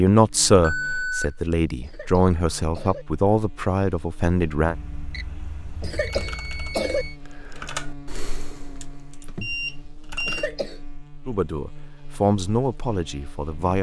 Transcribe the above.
"You're not, sir," said the lady, drawing herself up with all the pride of offended rank. Troubadour forms no apology for the violence